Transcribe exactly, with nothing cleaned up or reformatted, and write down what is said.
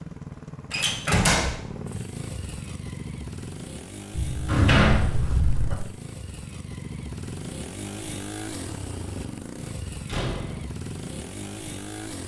(no speech)